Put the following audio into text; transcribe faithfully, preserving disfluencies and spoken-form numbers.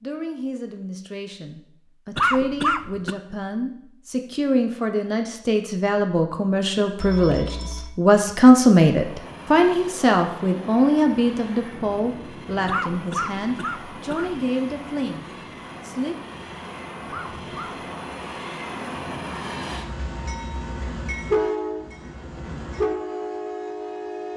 During his administration, a treaty with Japan, securing for the United States valuable commercial privileges, was consummated. Finding himself with only a bit of the pole left in his hand, Johnny gave the flint, slip,